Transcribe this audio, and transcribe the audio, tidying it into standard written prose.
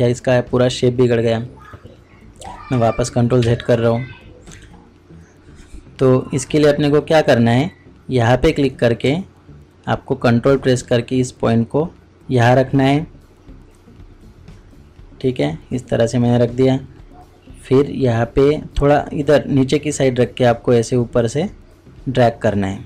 या इसका पूरा शेप बिगड़ गया। मैं वापस कंट्रोल Z कर रहा हूँ। तो इसके लिए अपने को क्या करना है, यहाँ पे क्लिक करके आपको कंट्रोल प्रेस करके इस पॉइंट को यहाँ रखना है। ठीक है, इस तरह से मैंने रख दिया। फिर यहाँ पे थोड़ा इधर नीचे की साइड रख के आपको ऐसे ऊपर से ड्रैग करना है।